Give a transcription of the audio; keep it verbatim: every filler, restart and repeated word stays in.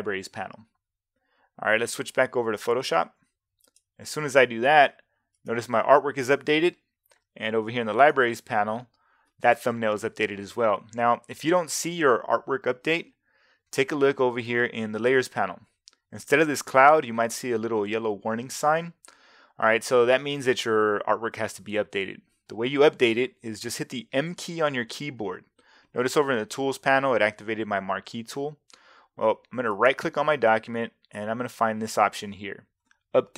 libraries panel. All right, let's switch back over to Photoshop. As soon as I do that, notice my artwork is updated, and over here in the libraries panel, that thumbnail is updated as well. Now, if you don't see your artwork update, take a look over here in the layers panel. Instead of this cloud, you might see a little yellow warning sign. All right, so that means that your artwork has to be updated. The way you update it is just hit the M key on your keyboard. Notice over in the tools panel, it activated my marquee tool. Well, I'm going to right click on my document and I'm going to find this option here, update